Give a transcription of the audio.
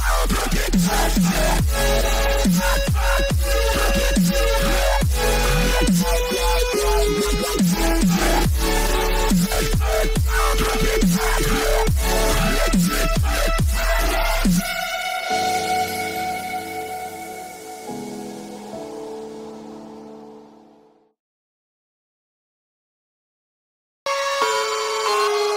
(no speech)